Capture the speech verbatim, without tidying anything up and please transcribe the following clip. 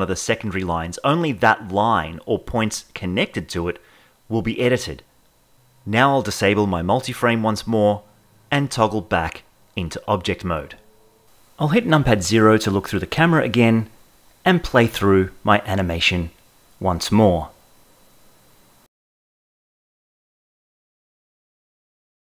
of the secondary lines, only that line or points connected to it will be edited. Now I'll disable my multi-frame once more and toggle back into object mode. I'll hit numpad zero to look through the camera again and play through my animation once more.